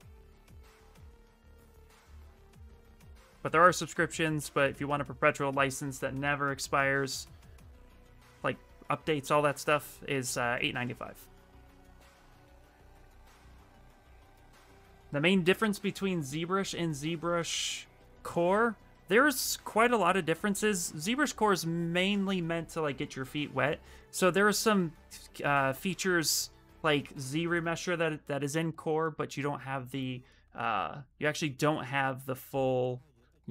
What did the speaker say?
But there are subscriptions, but if you want a perpetual license that never expires, like updates, all that stuff, is $8.95. The main difference between ZBrush and ZBrush Core, there's quite a lot of differences. ZBrush Core is mainly meant to like get your feet wet. So there are some features like Z-Remesher that is in Core, but you don't have the, you actually don't have the full,